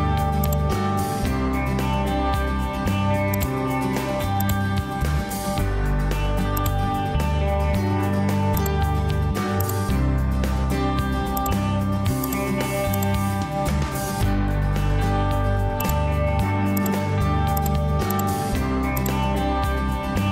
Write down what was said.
(no speech)